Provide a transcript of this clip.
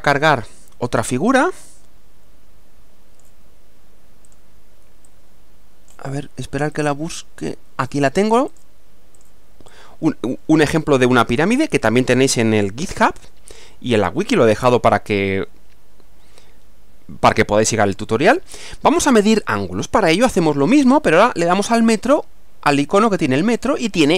cargar otra figura. A ver, esperar que la busque. Aquí la tengo. Un ejemplo de una pirámide que también tenéis en el GitHub y en la wiki, lo he dejado para que podáis seguir el tutorial. Vamos a medir ángulos. Para ello hacemos lo mismo, pero ahora le damos al metro, al icono que tiene el metro, y tiene